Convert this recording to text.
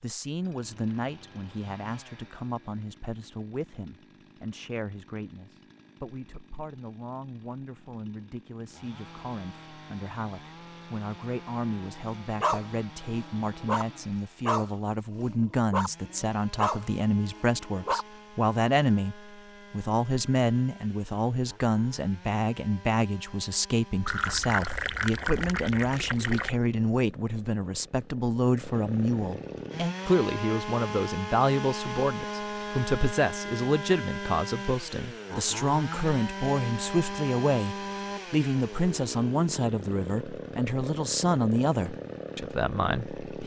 The scene was the night when he had asked her to come up on his pedestal with him and share his greatness. But we took part in the long, wonderful, and ridiculous siege of Corinth under Halleck, when our great army was held back by red tape, martinets, and the fear of a lot of wooden guns that sat on top of the enemy's breastworks, while that enemy, with all his men and with all his guns and baggage, was escaping to the south. The equipment and rations we carried in weight would have been a respectable load for a mule. Clearly he was one of those invaluable subordinates whom to possess is a legitimate cause of boasting. The strong current bore him swiftly away, leaving the princess on one side of the river and her little son on the other. Of that mind,